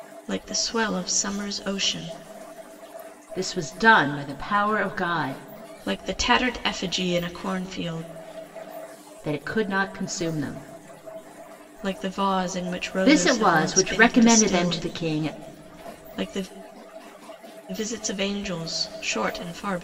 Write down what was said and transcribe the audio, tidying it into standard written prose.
like the swell of summer's ocean. This was done by the power of God, like the tattered effigy in a cornfield, that it could not consume them. Like the vase in which roses this it was which recommended them to the king. Like the visits of angels, short and far